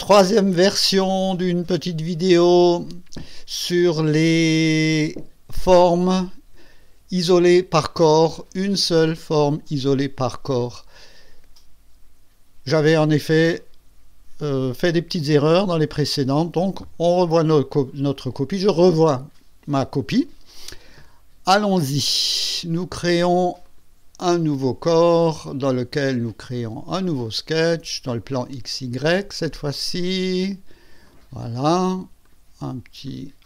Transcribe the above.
Troisième version d'une petite vidéo sur les formes isolées par corps, une seule forme isolée par corps. J'avais en effet fait des petites erreurs dans les précédentes, donc on revoit notre copie, je revois ma copie. Allons-y, nous créons un nouveau corps dans lequel nous créons un nouveau sketch dans le plan XY cette fois-ci. Voilà, un petit